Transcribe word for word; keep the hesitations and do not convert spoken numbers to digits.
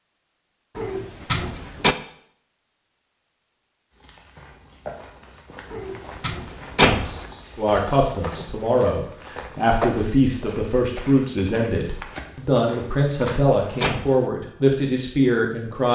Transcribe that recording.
To our customs tomorrow, after the feast of the first fruits is ended." Done, Prince Hafela came forward, lifted his spear, and cried,